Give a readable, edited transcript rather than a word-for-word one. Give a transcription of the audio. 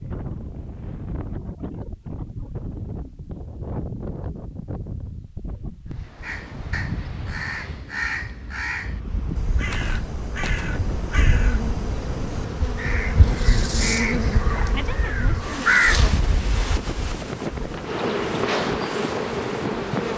I think it must be